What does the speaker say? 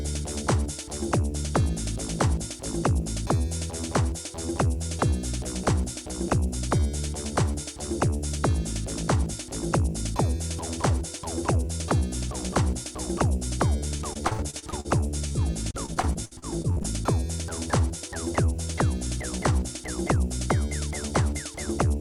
(no speech)